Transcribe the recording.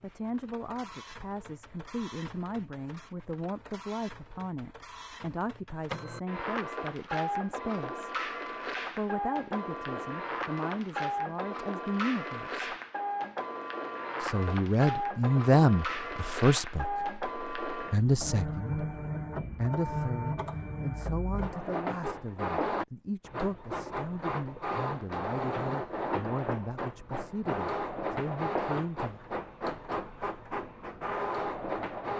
A tangible object passes complete into my brain with the warmth of life upon it, and occupies the same place that it does in space. For without egotism, the mind is as large as the universe. So he read in them a first book, and a second, and a third, and so on to the last of them, and each book astounded him and delighted him more than that which preceded it, till he came to